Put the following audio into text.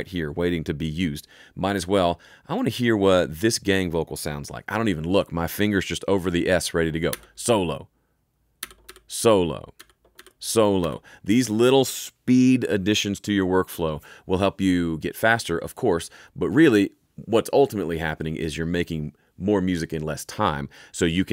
here waiting to be used. Might as well. I want to hear what this gang vocal sounds like. I don't even look. My finger's just over the S ready to go. Solo. Solo. Solo. These little speed additions to your workflow will help you get faster, of course, but really what's ultimately happening is you're making more music in less time, so you can